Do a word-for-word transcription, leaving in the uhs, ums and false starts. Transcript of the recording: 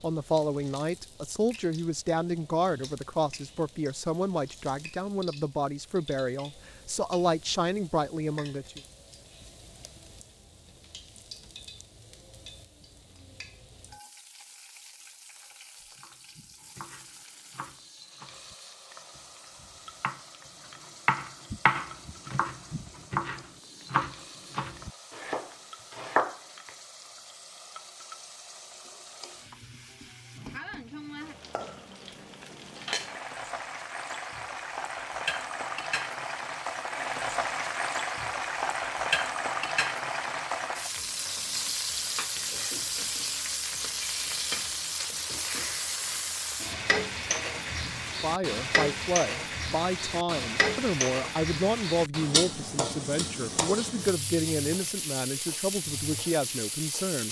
On the following night, a soldier who was standing guard over the crosses for fear someone might drag down one of the bodies for burial, saw a light shining brightly among the two. Fire, by flood, by time. Furthermore, I would not involve you Wolfus in this adventure, for what is the good of getting an innocent man into troubles with which he has no concern?